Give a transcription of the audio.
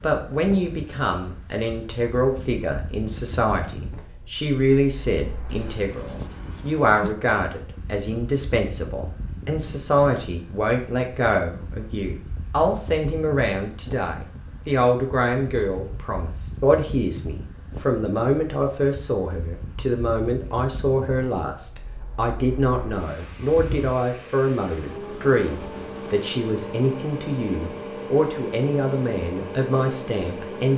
But when you become an integral figure in society, she really said integral, you are regarded as indispensable, and society won't let go of you. I'll send him around today, the older Graham girl promised. God hears me. From the moment I first saw her to the moment I saw her last, I did not know, nor did I for a moment dream that she was anything to you or to any other man of my stamp and